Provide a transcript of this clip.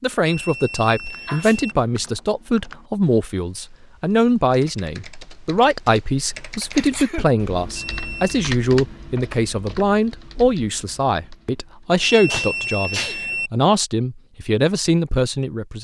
The frames were of the type invented by Mr. Stopford of Moorfields and known by his name. The right eyepiece was fitted with plain glass, as is usual in the case of a blind or useless eye. I showed to Dr. Jarvis and asked him if he had ever seen the person it represented.